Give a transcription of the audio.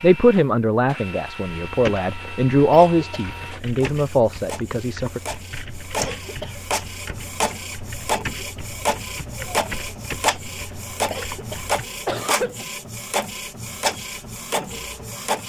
They put him under laughing gas one year, poor lad, and drew all his teeth, and gave him a false set because he suffered...